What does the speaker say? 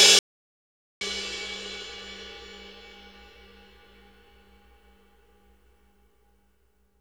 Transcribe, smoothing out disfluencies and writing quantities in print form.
(no speech)